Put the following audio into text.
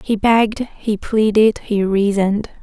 He begged, he pleaded, he reasoned.